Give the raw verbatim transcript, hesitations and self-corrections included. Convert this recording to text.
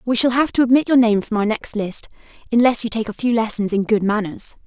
We shall have to omit your name from our next list, unless you take a few lessons in good manners.